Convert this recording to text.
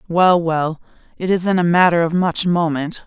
Well, it isn't a matter of much moment.